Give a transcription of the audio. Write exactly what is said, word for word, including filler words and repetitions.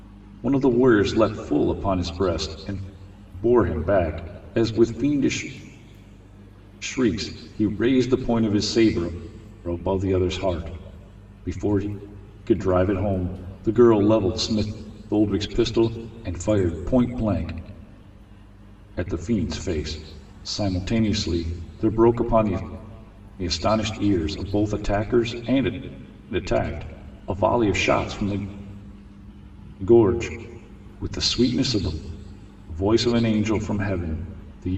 One of the warriors leapt full upon his breast and bore him back, as with fiendish shrieks he raised the point of his saber above the other's heart. Before he could drive it home, the girl leveled Smith Oldwick's pistol and fired point blank at the fiend's face. Simultaneously, there broke upon the, the astonished ears of both attackers and it, it attacked a volley of shots from the gorge. With the sweetness of the voice of an angel from heaven, the